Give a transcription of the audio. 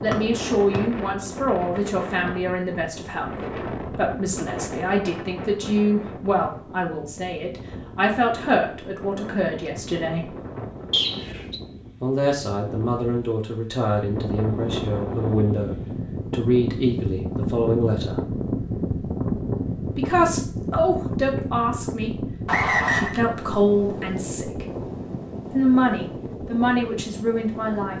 Let me assure you, once for all, that your family are in the best of health. But, Miss Leslie, I did think that well, I will say it, I felt hurt at what occurred yesterday." On their side, the mother and daughter retired into the embrasure of a window, to read eagerly the following letter. "Because—oh, don't ask me. She felt cold and sick. And the money which has ruined my life.